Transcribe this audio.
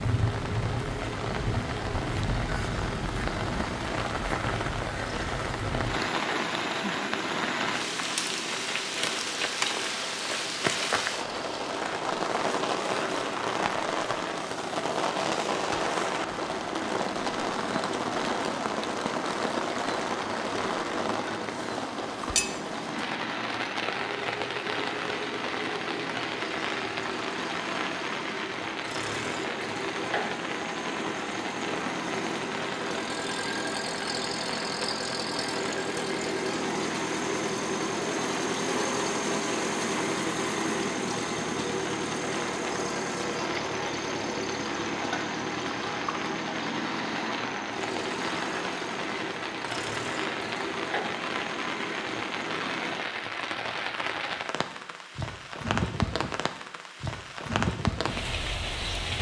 (no speech)